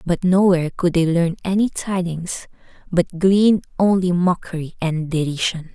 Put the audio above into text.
But nowhere could they learn any tidings, but gleaned only mockery and derision.